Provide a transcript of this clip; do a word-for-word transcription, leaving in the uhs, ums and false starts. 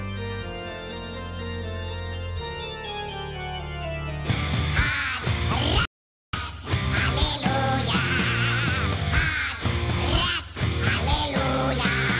(no speech)